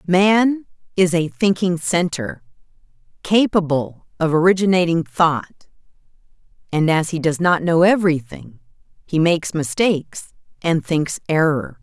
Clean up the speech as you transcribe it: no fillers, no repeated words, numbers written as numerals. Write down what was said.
Man is a thinking center, capable of originating thought. And as he does not know everything, he makes mistakes and thinks error.